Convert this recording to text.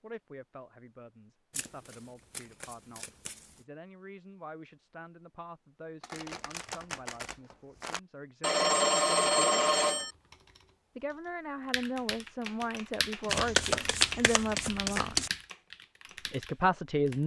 What if we have felt heavy burdens and suffered a multitude of hard knocks? Is there any reason why we should stand in the path of those who, unstrung by life's misfortunes, are exempt? The governor now had a meal with some wine set before Archie, and then left him alone. Its capacity is